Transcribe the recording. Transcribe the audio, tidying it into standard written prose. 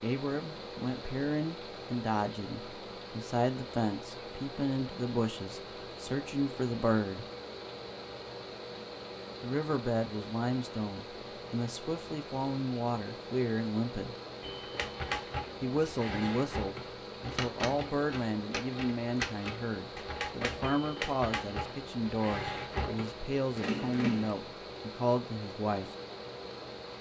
Abram went peering and dodging inside the fence, peeping into the bushes, searching for the bird. The river bed was limestone, and the swiftly flowing water clear and limpid. He whistled and whistled until all birdland and even mankind heard, for the farmer paused at his kitchen door with his pails of foaming milk and called to his wife.